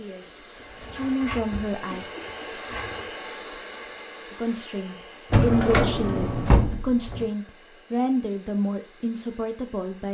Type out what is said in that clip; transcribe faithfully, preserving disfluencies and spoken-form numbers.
tears streaming from her eye. The constraint in which she lived, a constraint rendered the more insupportable by